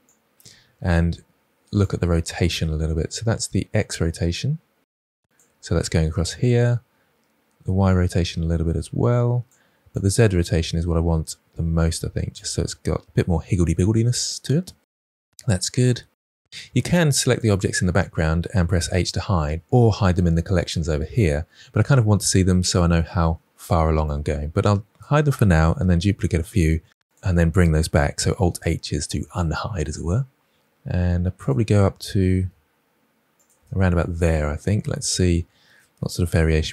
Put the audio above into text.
and look at the rotation a little bit. So that's the X rotation. So that's going across here. The Y rotation a little bit as well. But the Z rotation is what I want the most, I think, just so it's got a bit more higgledy-pigglediness to it. That's good. You can select the objects in the background and press H to hide, or hide them in the collections over here, but I kind of want to see them so I know how far along I'm going. But I'll hide them for now and then duplicate a few and then bring those back. So Alt H is to unhide, as it were. And I'll probably go up to around about there, I think. Let's see what sort of variation